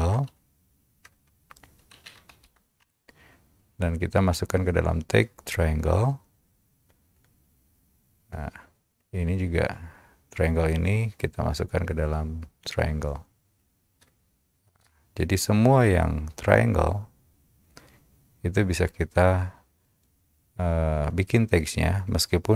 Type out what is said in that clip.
dan kita masukkan ke dalam tag triangle. Nah, ini juga triangle ini kita masukkan ke dalam triangle. Jadi semua yang triangle itu bisa kita bikin teksnya meskipun